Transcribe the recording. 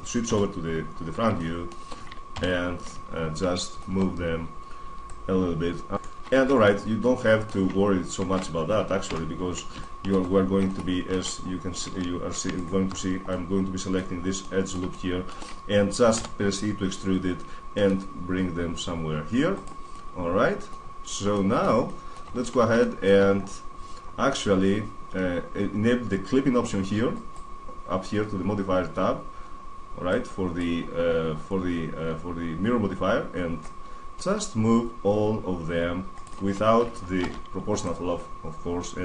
switch over to the front view and just move them a little bit. And alright, you don't have to worry so much about that actually, because we're going to be, as you can see, I'm going to be selecting this edge loop here and just press E to extrude it and bring them somewhere here. Alright, so now let's go ahead and actually enable the clipping option here, up here to the modifier tab, alright, for the mirror modifier, and just move all of them without the proportional flow, of course.